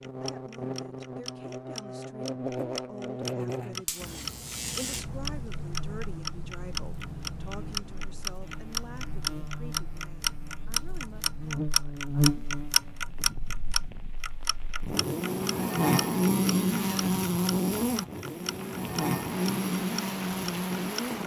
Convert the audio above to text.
There came down the street a old, half-witted woman, indescribably dirty and bedraggled, talking to herself and laughing in a creepy way. I really must